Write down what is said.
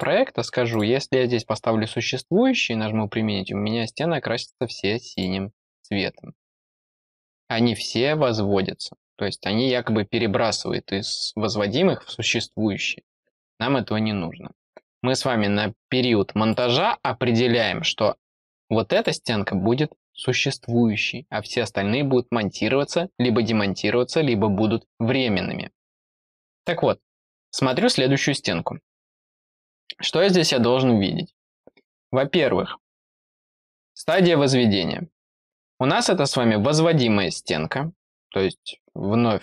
проекта скажу, если я здесь поставлю существующий и нажму применить, у меня стены окрасятся все синим цветом. Они все возводятся. То есть они якобы перебрасывают из возводимых в существующие. Нам этого не нужно. Мы с вами на период монтажа определяем, что вот эта стенка будет существующей, а все остальные будут монтироваться, либо демонтироваться, либо будут временными. Так вот, смотрю следующую стенку. Что здесь я должен увидеть? Во-первых, стадия возведения. У нас это с вами возводимая стенка, то есть вновь